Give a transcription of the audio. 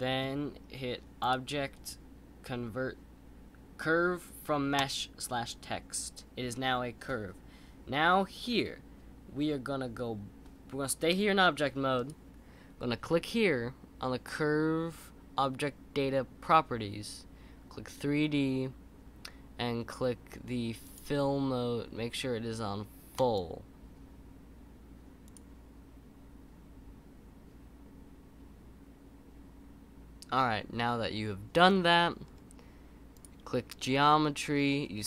Then hit Object, Convert Curve from Mesh / Text. It is now a curve. Now here, we're gonna stay here in object mode. I'm gonna click here on the Curve Object Data Properties. Click 3D and click the fill mode. Make sure it is on full. Alright, now that you have done that, click Geometry. You